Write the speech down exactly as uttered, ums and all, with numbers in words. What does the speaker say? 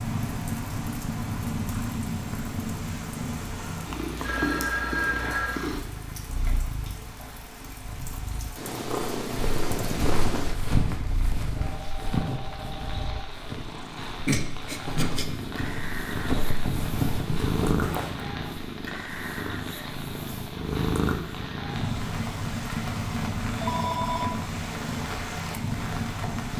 (no speech)